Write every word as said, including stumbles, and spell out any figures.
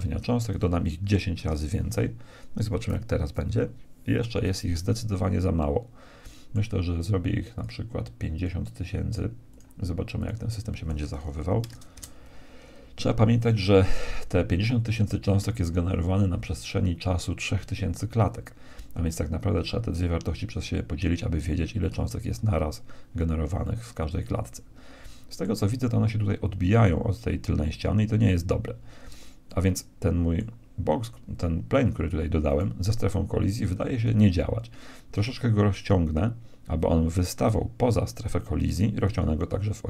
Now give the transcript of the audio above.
cząstek, dodam ich dziesięć razy więcej. No i zobaczymy, jak teraz będzie. I jeszcze jest ich zdecydowanie za mało. Myślę, że zrobię ich na przykład pięćdziesiąt tysięcy. Zobaczymy, jak ten system się będzie zachowywał. Trzeba pamiętać, że te pięćdziesiąt tysięcy cząstek jest generowane na przestrzeni czasu trzy tysiące klatek. A więc tak naprawdę trzeba te dwie wartości przez siebie podzielić, aby wiedzieć, ile cząstek jest naraz generowanych w każdej klatce. Z tego, co widzę, to one się tutaj odbijają od tej tylnej ściany i to nie jest dobre. A więc ten mój box, ten plane, który tutaj dodałem ze strefą kolizji, wydaje się nie działać. Troszeczkę go rozciągnę, aby on wystawał poza strefę kolizji i rozciągnę go także w